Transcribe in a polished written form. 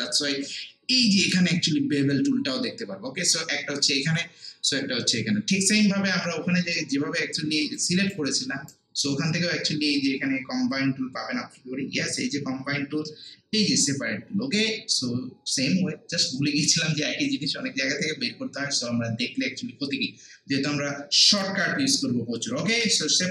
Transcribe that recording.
so এই যে এখানে অ্যাকচুয়ালি বেভেল টুলটাও দেখতে পারবো ওকে সো একটা হচ্ছে এখানে সো একটা হচ্ছে এখানে ঠিক সেম ভাবে আমরা ওখানে যেভাবে অ্যাকচুয়ালি সিলেক্ট করেছিলাম সো ওখান থেকেও অ্যাকচুয়ালি এই যে এখানে কম্বাইন টুল পাবেন আপনি করে ইয়েস এই যে কম্বাইন টুল এই যে সেপারেট টুল okay so same way just ভুলে গিয়েছিলাম যে একই জিনিস অনেক জায়গা থেকে বের করতে হয় সো আমরা দেখলে অ্যাকচুয়ালি ক্ষতি কি যেহেতু আমরা শর্টকাট ইউজ করবো প্রচুর ওকে সো